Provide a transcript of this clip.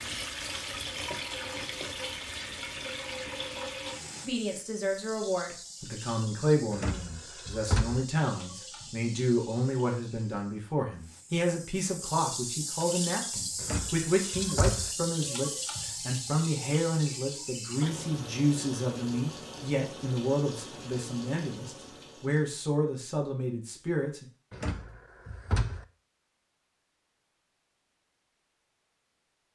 Obedience deserves a reward. The common Claiborne man, possessing only talons, may do only what has been done before him. He has a piece of cloth which he calls a napkin, with which he wipes from his lips, and from the hair on his lips the greasy juices of the meat. Yet, in the world of the somnambulist, where soar the sublimated spirits,